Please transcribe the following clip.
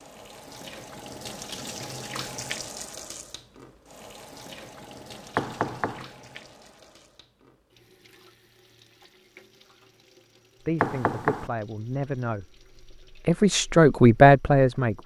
These things a good player will never know. Every stroke we bad players make